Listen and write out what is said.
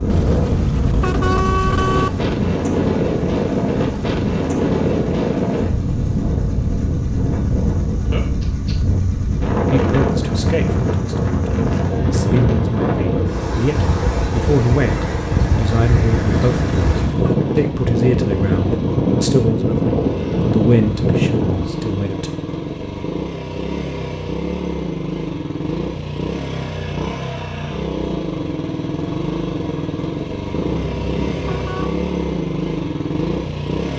To escape from the twisted vortex. The seals might be. But yet, before he went, he desired to warn both of them. Dick put his ear to the ground, and still there was nothing, but the wind, to be sure, still made a tune.